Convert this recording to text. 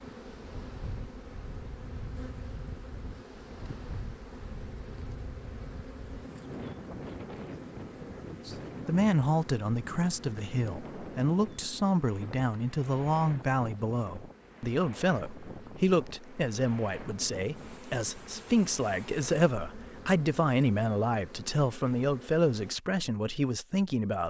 The man halted on the crest of the hill and looked somberly down into the long valley below. The old fellow, he looked, as M. White would say, as sphinx-like as ever. I'd defy any man alive to tell from the old fellow's expression what he was thinking about.